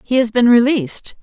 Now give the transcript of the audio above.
He has been released.